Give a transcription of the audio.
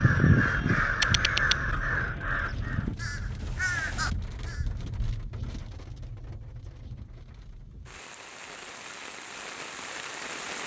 (no speech)